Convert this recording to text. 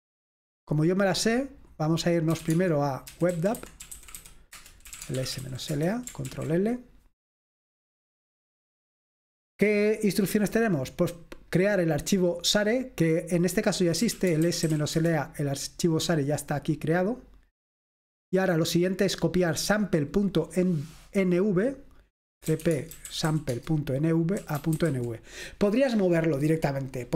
Como yo me la sé, vamos a irnos primero a WebDAV, ls-la, control L. ¿Qué instrucciones tenemos? Pues crear el archivo SARE, que en este caso ya existe, el s-la, el archivo SARE ya está aquí creado. Y ahora lo siguiente es copiar sample.nv, cp sample.nv a .nv. Podrías moverlo directamente.